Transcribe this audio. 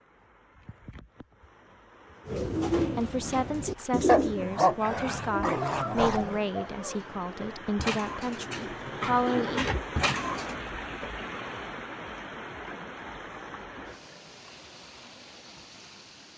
And for 7 successive years, Walter Scott made a raid, as he called it, into that country, following